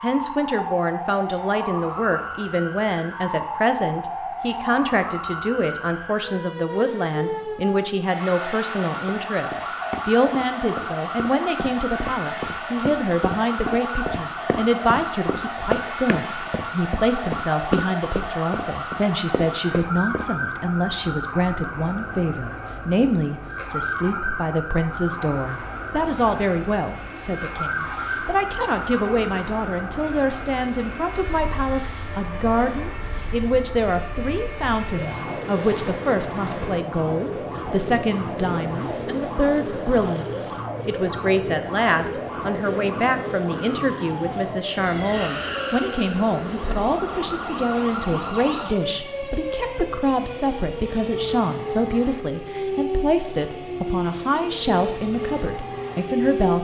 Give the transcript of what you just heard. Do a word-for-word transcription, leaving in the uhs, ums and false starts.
Hence Winterbourne found delight in the work even when, as at present, he contracted to do it on portions of the woodland in which he had no personal interest. The old man did so, and when they came to the palace, he hid her behind the great picture, and advised her to keep quite still. He placed himself behind the picture also. Then she said she would not sell it unless she was granted one favour, namely, to sleep by the prince's door. That is all very well, said the king, but I cannot give away my daughter until there stands in front of my palace a garden in which there are three fountains, of which the first must play gold, the second diamonds, and the third brilliants. It was Grace at last, on her way back from the interview with Missus Charmolles. When he came home, he put all the fishes together into a great dish, but he kept the crab separate because it shone so beautifully, and placed it upon a high shelf in the cupboard. Wife and her bell